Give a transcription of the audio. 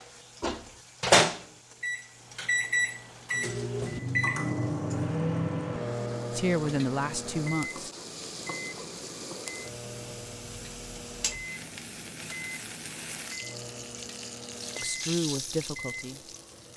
It's here within the last 2 months. Strew with difficulty.